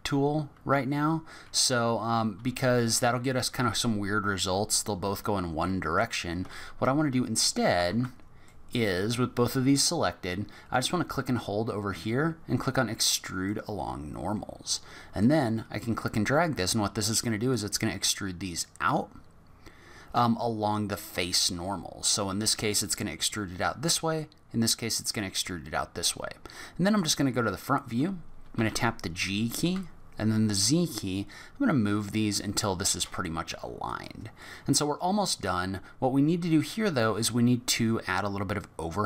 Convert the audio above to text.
tool right now. So because that'll get us kind of some weird results. They'll both go in one direction. What I want to do instead is, with both of these selected, I just want to click and hold over here and click on extrude along normals. And then I can click and drag this, and what this is going to do is it's going to extrude these out along the face normals. So in this case it's going to extrude it out this way, in this case it's going to extrude it out this way. And then I'm just going to go to the front view, I'm going to tap the G key and then the Z key. I'm going to move these until this is pretty much aligned. And so we're almost done. What we need to do here though is we need to add a little bit of overlay